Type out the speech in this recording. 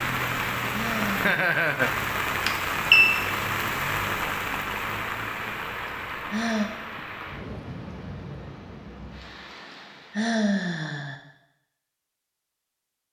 (no speech)